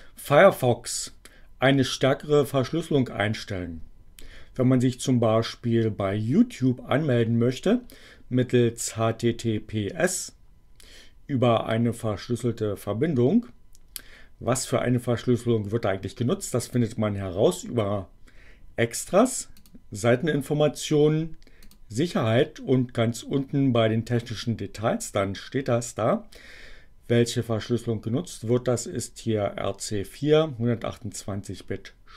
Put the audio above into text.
Firefox eine stärkere Verschlüsselung einstellen. Wenn man sich zum Beispiel bei YouTube anmelden möchte, mittels HTTPS über eine verschlüsselte Verbindung. Was für eine Verschlüsselung wird eigentlich genutzt? Das findet man heraus über Extras, Seiteninformationen, Sicherheit und ganz unten bei den technischen Details, dann steht das da. Welche Verschlüsselung genutzt wird, das ist hier RC4 128-Bit